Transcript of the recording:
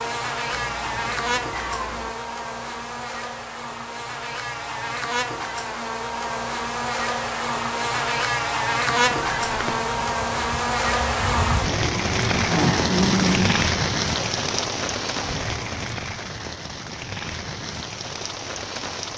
(no speech)